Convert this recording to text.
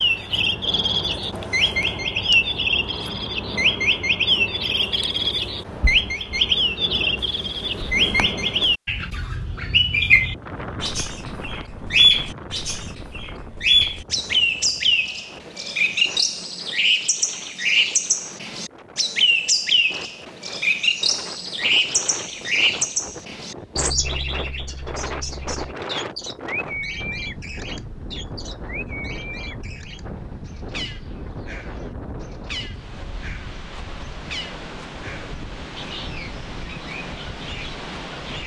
(no speech)